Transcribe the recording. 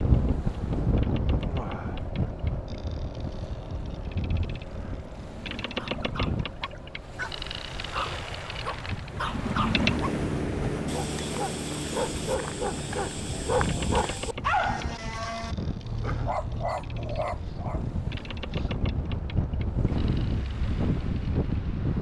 (no speech)